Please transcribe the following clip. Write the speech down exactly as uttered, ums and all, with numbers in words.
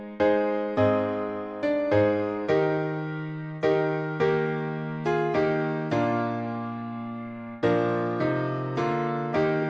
(no speech)